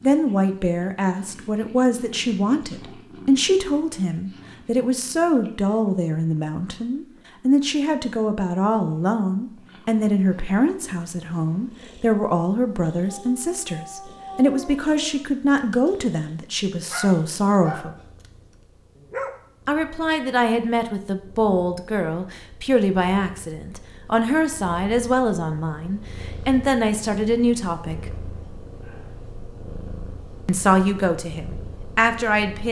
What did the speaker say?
Then White Bear asked what it was that she wanted, and she told him that it was so dull there in the mountain, and that she had to go about all alone, and that in her parents' house at home there were all her brothers and sisters, and it was because she could not go to them that she was so sorrowful. I replied that I had met with the bold girl purely by accident, on her side as well as on mine, and then I started a new topic. And saw you go to him, after I had